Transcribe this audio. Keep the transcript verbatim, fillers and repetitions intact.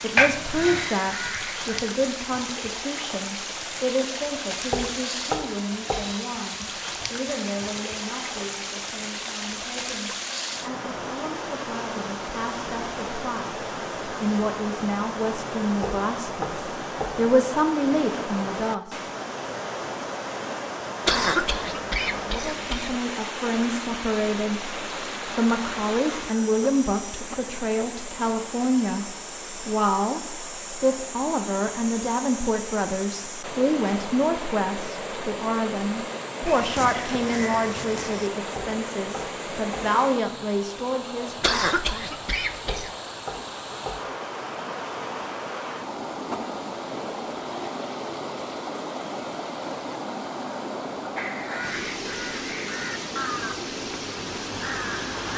It was proved that, with a good constitution, it is safer to receive two wounds than one, even though they may not be at the same time taken, as the forms of wagon passed up the Platte, in what is now western Nebraska. There was some relief from the dust. The little company of friends separated. The Macaulays and William Buck took the trail to California, while, with Oliver and the Davenport brothers, we went northwest to Oregon. Poor Sharp came in largely for the expenses, but valiantly stored his